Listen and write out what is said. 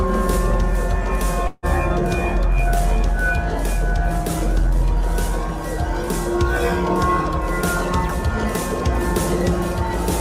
(no speech)